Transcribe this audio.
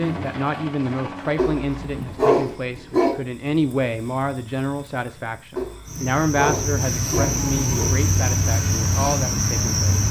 that not even the most trifling incident has taken place which could in any way mar the general satisfaction. And our ambassador has expressed to me his great satisfaction with all that was taking place.